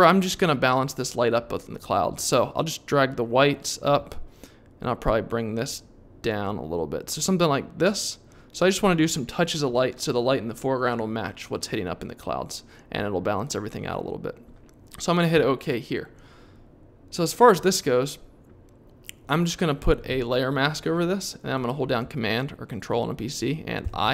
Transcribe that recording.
I'm just going to balance this light up both in the clouds. So I'll just drag the whites up, and I'll probably bring this down a little bit. So something like this. So I just want to do some touches of light so the light in the foreground will match what's hitting up in the clouds, and it'll balance everything out a little bit. So I'm going to hit OK here. So as far as this goes, I'm just going to put a layer mask over this, and I'm going to hold down Command or Control on a PC and I.